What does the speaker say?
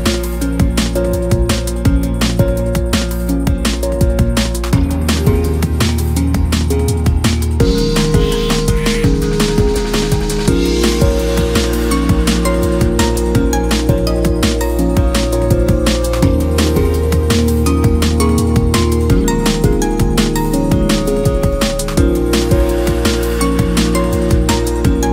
(no speech)